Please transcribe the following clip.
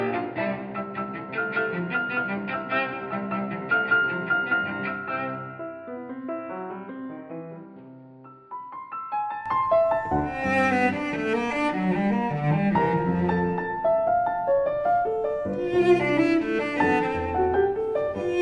(no speech)